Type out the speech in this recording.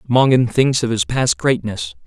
Mongan thinks of his past greatness.